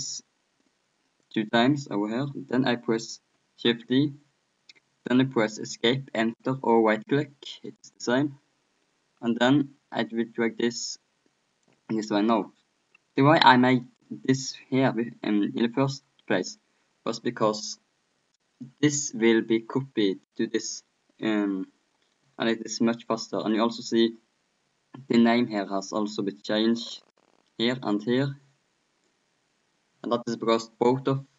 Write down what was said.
2 times over here, then I press Shift D, then I press Escape, Enter or right click, it's the same, and then I will drag this one out. The way I made this here in the first place was because this will be copied to this, and it is much faster. And you also see the name here has also been changed here and here, and that is because both of